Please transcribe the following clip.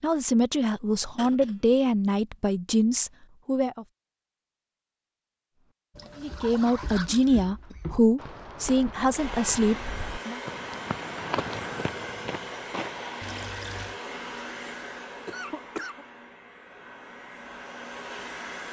Now, the cemetery was haunted day and night by jinns who were finally came out a genia who, seeing Hassan asleep,